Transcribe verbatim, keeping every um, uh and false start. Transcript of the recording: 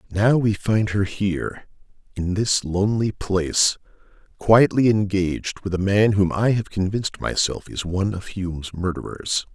Now we find her here, in this lonely place, quietly engaged with a man whom I have convinced myself is one of Hume's murderers.